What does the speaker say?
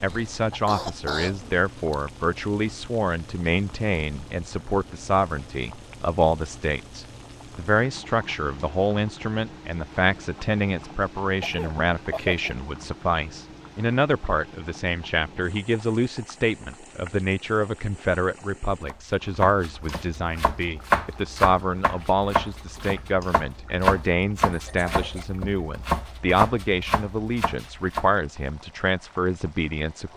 Every such officer is therefore virtually sworn to maintain and support the sovereignty of all the states. The very structure of the whole instrument and the facts attending its preparation and ratification would suffice. In another part of the same chapter, he gives a lucid statement of the nature of a confederate republic such as ours was designed to be. If the sovereign abolishes the state government and ordains and establishes a new one, the obligation of allegiance requires him to transfer his obedience accordingly.